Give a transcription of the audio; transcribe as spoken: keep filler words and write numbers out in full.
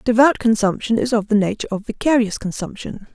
Devout consumption is of the nature of vicarious consumption.